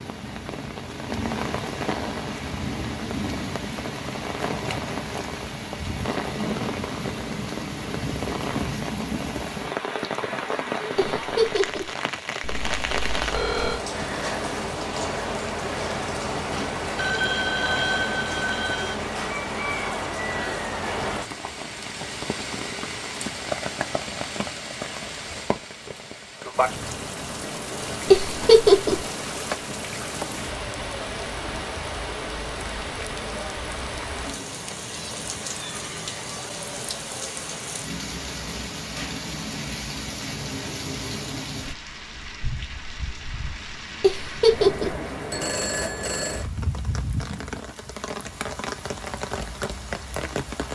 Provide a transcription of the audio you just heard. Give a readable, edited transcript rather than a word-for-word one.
(no speech)